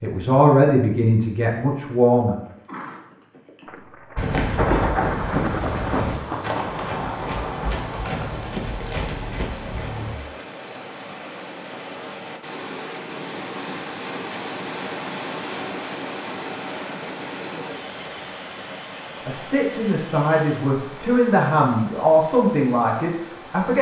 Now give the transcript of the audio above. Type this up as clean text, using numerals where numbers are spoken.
It was already beginning to get much warmer. A stitch in the side is worth 2 in the hand, or something like it. I forget